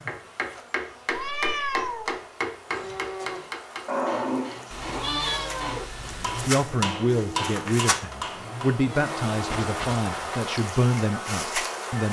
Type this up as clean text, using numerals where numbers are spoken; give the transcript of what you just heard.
The operant will, to get rid of them, would be baptized with a fire that should burn them up.